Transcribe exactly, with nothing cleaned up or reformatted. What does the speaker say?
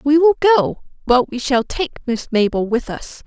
We will go, but we shall take Miss Mabel with us.